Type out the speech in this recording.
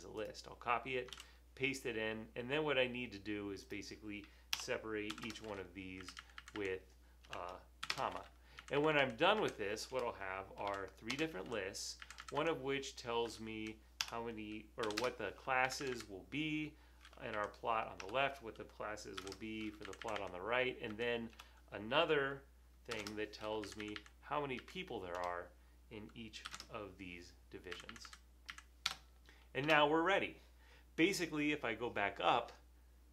a list. I'll copy it, paste it in, and then what I need to do is basically separate each one of these with a comma. And when I'm done with this, what I'll have are 3 different lists, one of which tells me how many or what the classes will be in our plot on the left, what the classes will be for the plot on the right, and then another thing that tells me how many people there are in each of these divisions. And now we're ready. Basically, if I go back up,